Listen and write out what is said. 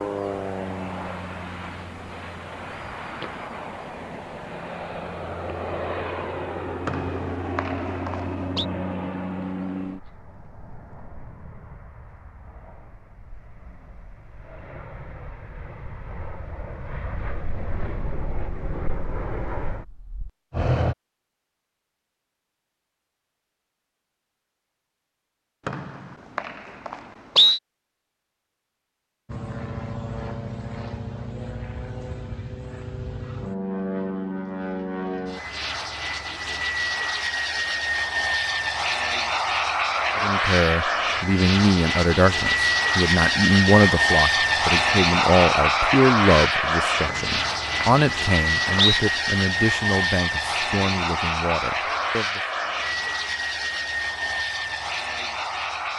Leaving me in utter darkness. He had not eaten one of the flock, but had killed them all out of pure love of destruction. On it came, and with it an additional bank of stormy-looking water.